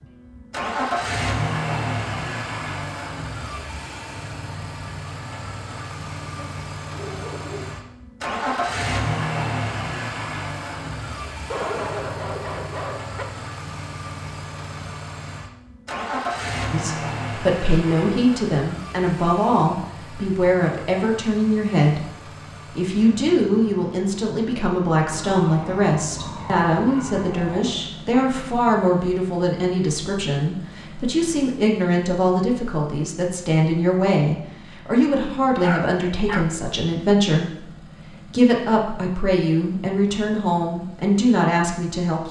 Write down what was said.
But pay no heed to them, and above all, beware of ever turning your head. If you do, you will instantly become a black stone like the rest. Madam, said the dervish, they are far more beautiful than any description, but you seem ignorant of all the difficulties that stand in your way, or you would hardly have undertaken such an adventure. Give it up, I pray you, and return home, and do not ask me to help you.